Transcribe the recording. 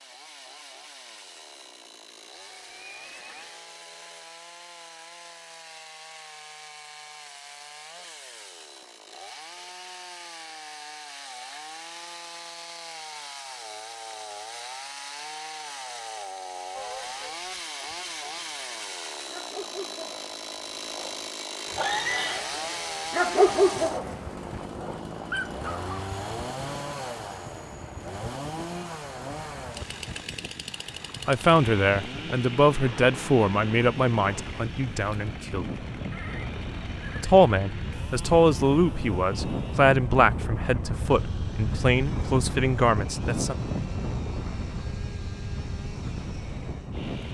I found her there, and above her dead form I made up my mind to hunt you down and kill you. A tall man, as tall as the loop he was, clad in black from head to foot, in plain, close-fitting garments that